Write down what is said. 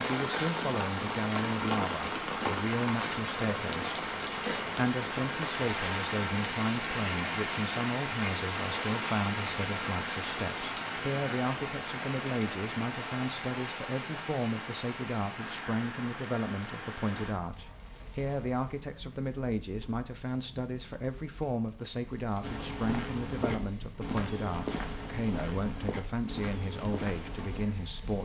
He was still following the gallery of lava, the real natural staircase, and as gently sloping as those inclined planes which in some old houses are still found instead of flights of steps. Here the architects of the Middle Ages might have found studies for every form of the sacred art which sprang from the development of the pointed arch. Here the architects of the Middle Ages might have found studies for every form of the sacred art which sprang from the development of the pointed arch. Kano won't take a fancy in his old age to begin his sport